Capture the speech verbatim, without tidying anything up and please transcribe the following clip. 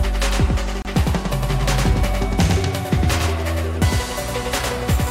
(no speech)